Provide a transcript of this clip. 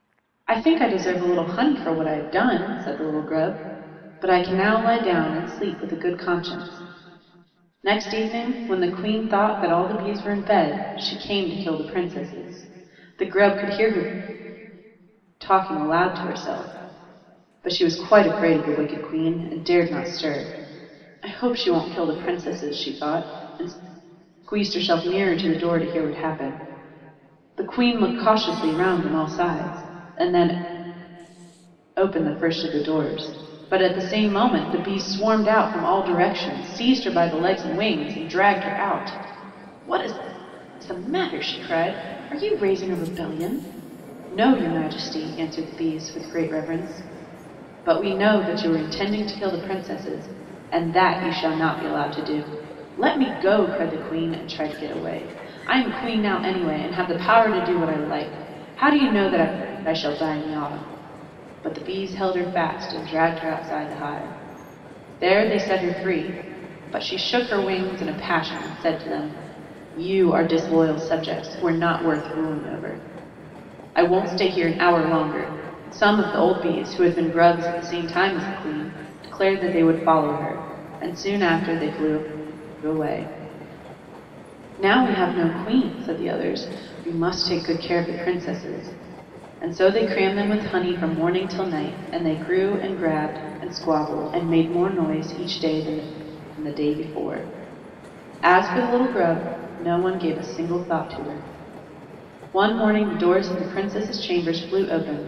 "I think I deserve a little honey for what I have done," said the little Grub, "but I can now lie down and sleep with a good conscience." Next evening, when the Queen thought that all the Bees were in bed, she came to kill the Princesses. The Grub could hear her talking aloud to herself. But she was quite afraid of the wicked Queen, and dared not stir. "I hope she won't kill the Princesses," she thought, and squeezed herself nearer to the door to hear what happened. The Queen looked cautiously round on all sides, and then opened the first of the doors. But at the same moment the Bees swarmed out from all directions, seized her by the legs and wings, and dragged her out. "What is the matter?" she cried. "Are you raising a rebellion?" "No, your Majesty," answered the Bees with great reverence. "But we know that you are intending to kill the Princesses, and that you shall not be allowed to do." "Let me go," cried the Queen, and tried to get away. "I am Queen now anyway, and have the power to do what I like. How do you know that I shall die in the autumn?" But the Bees held her fast and dragged her outside the hive. There they set her free, but she shook her wings in a passion and said to them, "You are disloyal subjects who are not worth ruling over. I won't stay here an hour longer." Some of the old Bees, who had been Grubs at the same time as the Queen, declared that they would follow her, and soon after they flew away. "Now we have no Queen," said the others. "We must take good care of the Princesses." And so they crammed them with honey from morning till night, and they grew and grabbed and squabbled and made more noise each day than the day before. As for the little Grub, no one gave a single thought to her. One morning the doors of the Princesses' chambers flew open,